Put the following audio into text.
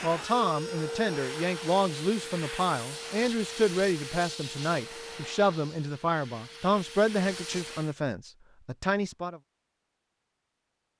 While Tom, in the tender, yanked logs loose from the pile, Andrew stood ready to pass them to Knight, who shoved them into the firebox. Tom spread the handkerchief on the fence. A tiny spot of